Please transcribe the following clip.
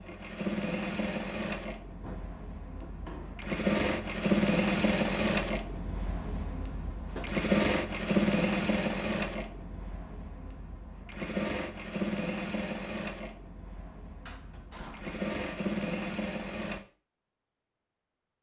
(no speech)